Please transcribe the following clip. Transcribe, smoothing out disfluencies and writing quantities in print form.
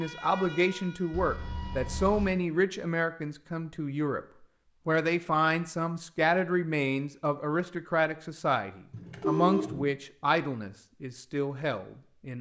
his obligation to work that so many rich Americans come to Europe, where they find some scattered remains of aristocratic society, amongst which idleness is still held in